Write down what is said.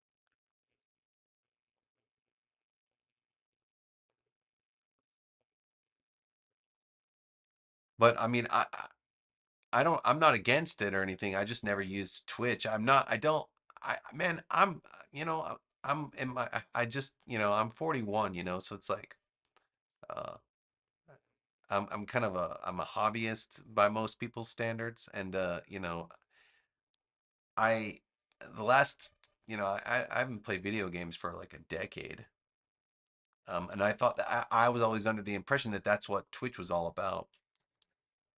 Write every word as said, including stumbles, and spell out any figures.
But I mean, I I I don't I'm not against it or anything. I just never used Twitch. I'm not I don't I man, I'm you know, I- I'm in my I I just, you know, I'm forty-one, you know, so it's like uh I'm I'm kind of a I'm a hobbyist by most people's standards and uh, you know, I the last, you know, I I haven't played video games for like a decade. Um, and I thought that I, I was always under the impression that that's what Twitch was all about.